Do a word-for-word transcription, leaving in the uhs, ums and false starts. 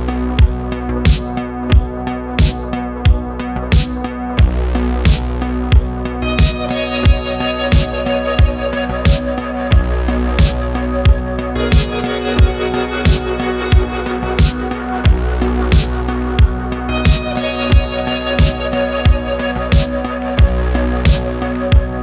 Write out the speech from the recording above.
(no speech)